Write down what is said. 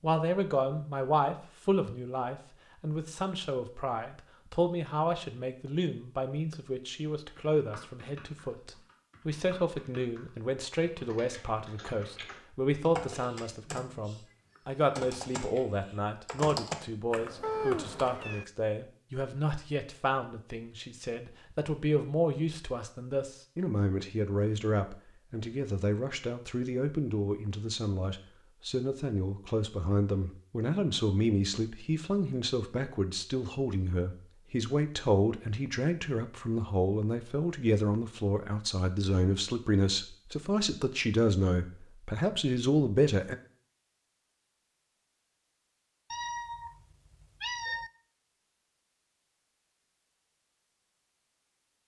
While they were gone, my wife, full of new life, and with some show of pride, told me how I should make the loom by means of which she was to clothe us from head to foot. We set off at noon and went straight to the west part of the coast, where we thought the sound must have come from. I got no sleep all that night, nor did the two boys, who were to start the next day. "You have not yet found a thing," she said, "that will be of more use to us than this." In a moment he had raised her up, and together they rushed out through the open door into the sunlight, Sir Nathaniel close behind them. When Adam saw Mimi slip, he flung himself backwards, still holding her. His weight told, and he dragged her up from the hole, and they fell together on the floor outside the zone of slipperiness. Suffice it that she does know. Perhaps it is all the better.